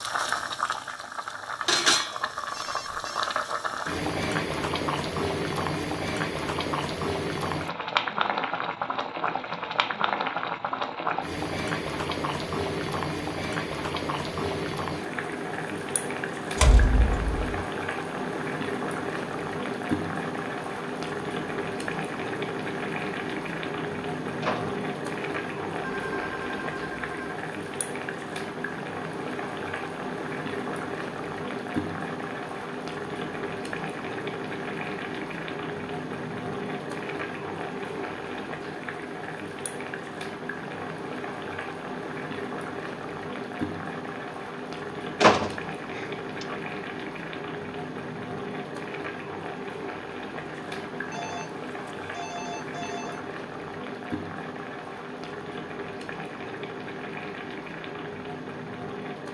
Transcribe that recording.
(no speech)